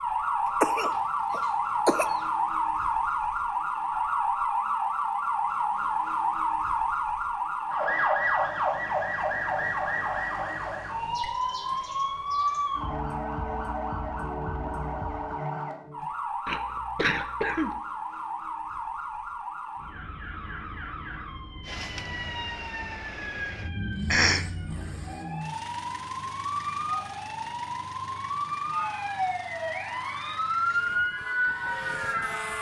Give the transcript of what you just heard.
(no speech)